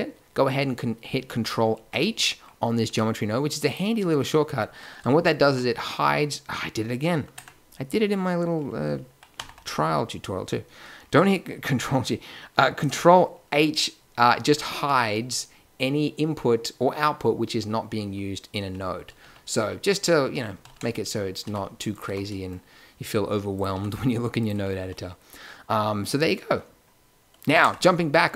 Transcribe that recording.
go ahead and hit Control H on this geometry node, which is a handy little shortcut. And what that does is it hides, I did it again. I did it in my little trial tutorial too. Don't hit Control G. Control H just hides any input or output which is not being used in a node. So just to, you know, make it so it's not too crazy and you feel overwhelmed when you look in your node editor. So there you go. Now, jumping back